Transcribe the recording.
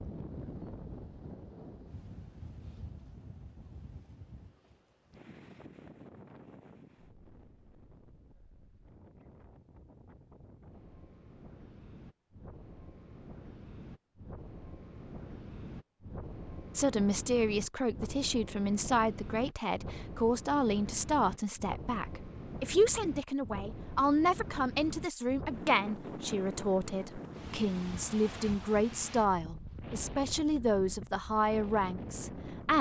The sudden mysterious croak that issued from inside the great head caused Arline to start and step back. "If you send Dickon away, I'll never come into this room again," she retorted. Kings lived in great style, especially those of the higher ranks,